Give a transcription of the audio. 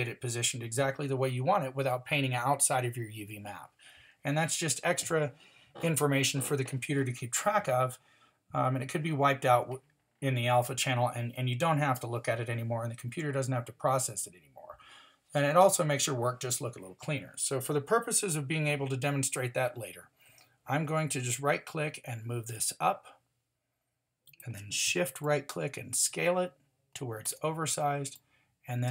get it positioned exactly the way you want it without painting outside of your UV map. And that's just extra information for the computer to keep track of, and it could be wiped out in the alpha channel, and you don't have to look at it anymore, and the computer doesn't have to process it anymore. And it also makes your work just look a little cleaner. So for the purposes of being able to demonstrate that later, I'm going to just right-click and move this up, and then shift right-click and scale it to where it's oversized, and then